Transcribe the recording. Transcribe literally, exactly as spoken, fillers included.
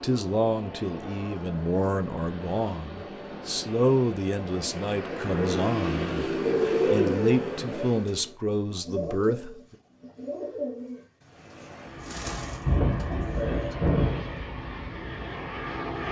'Tis long till eve and morn are gone, slow the endless night comes on, and late to fulness grows the birth.